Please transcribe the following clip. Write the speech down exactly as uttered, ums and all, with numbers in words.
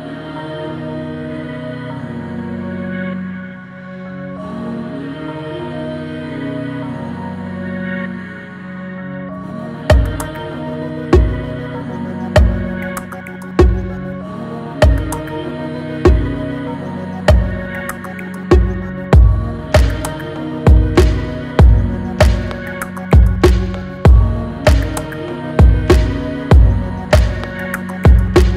(no speech)